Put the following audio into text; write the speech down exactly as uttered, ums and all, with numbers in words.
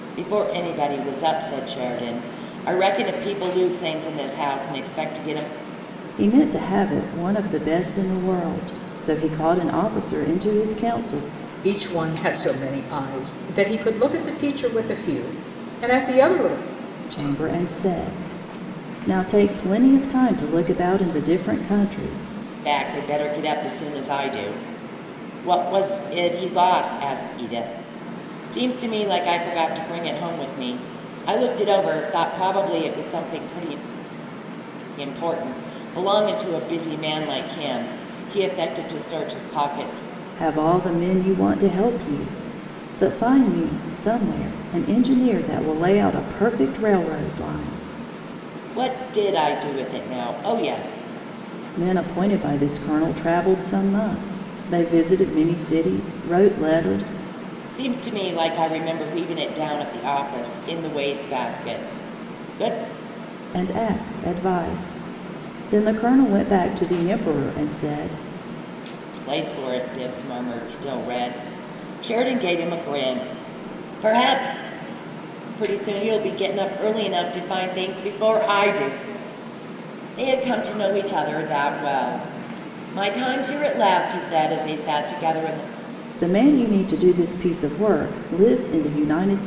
Before anybody was up, said Sheridan. I reckon if people lose things in this house and expect to get them... He meant to have it one of the best in the world, so he called an officer into his council. Each one had so many eyes that he could look at the teacher with a few, and at the other one. Chamber and said, now take plenty of time to look about in the different countries. Jack had better get up as soon as I do. What was it he lost? Asked Edith. Seems to me like I forgot to bring it home with me. I looked it over, thought probably it was something pretty important, belonging to a busy man like him. He affected to search his pockets. Have all the men you want to help you, but find me, somewhere, an engineer that will lay out a perfect railroad line. What did I do with it now? Oh, yes. Men appointed by this colonel traveled some months. They visited many cities, wrote letters. Seemed to me like I remember leaving it down at the office, in the wastebasket. Good. And asked advice. Then the colonel went back to the emperor and said, Place for it, Bibbs murmured, still red. Sheridan gave him a grin. Perhaps pretty soon you'll be getting up early enough to find things before I do. They had come to know each other that well. My time's here at last, he said as they sat together in the... The man you need to do this piece of work lives in the United